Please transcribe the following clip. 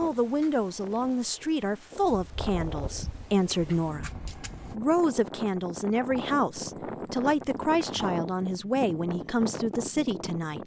All the windows along the street are full of candles, answered Nora. Rows of candles in every house to light the Christ child on his way when he comes through the city tonight.